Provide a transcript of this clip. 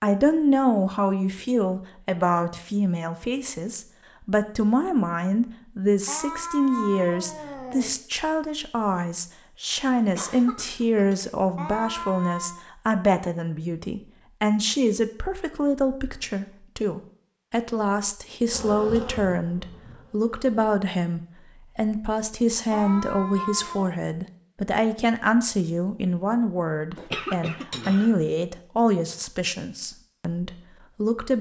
I don't know how you feel about female faces, but to my mind, these 16 years, these childish eyes, shyness, and tears of bashfulness are better than beauty, and she is a perfect little picture, too. At last he slowly turned, looked about him, and passed his hand over his forehead. But I can answer you in one word and annihilate all your suspicions. And looked